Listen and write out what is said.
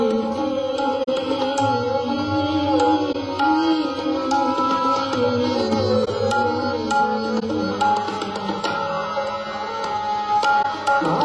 (no speech)